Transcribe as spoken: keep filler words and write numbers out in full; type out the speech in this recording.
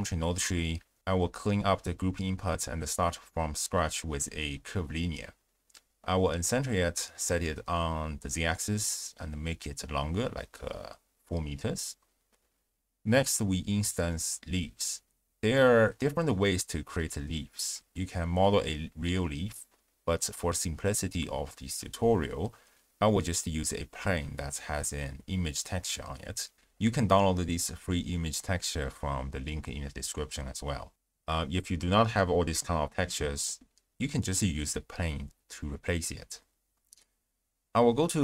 node tree, I will clean up the group input and start from scratch with a curved linear. I will uncenter it, set it on the z-axis, and make it longer, like uh, four meters. Next, we instance leaves. There are different ways to create leaves. You can model a real leaf, but for simplicity of this tutorial, I will just use a plane that has an image texture on it. You can download this free image texture from the link in the description as well. Uh, if you do not have all these kind of textures, you can just use the plane to replace it. I will go to